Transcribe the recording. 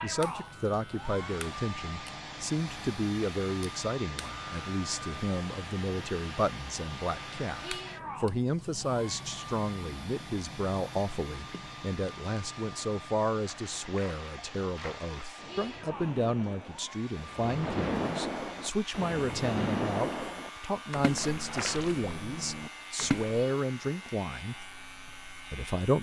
The subject that occupied their attention seemed to be a very exciting one, at least to him of the military buttons and black cap, for he emphasized strongly, knit his brow awfully, and at last went so far as to swear a terrible oath. Run up and down Market Street in fine clothes, switch my rattan about, talk nonsense to silly ladies, swear and drink wine, but if I don't